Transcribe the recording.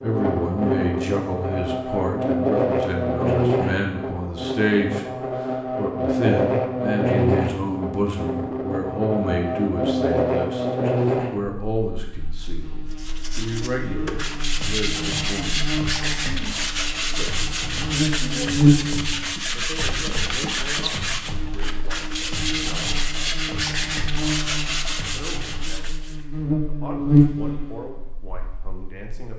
Everyone may juggle his part in representing honest men upon the stage, but within, and in his own bosom, where all may do as they list, where all is concealed, the irregular live in the bottom of one poor wife hung dancing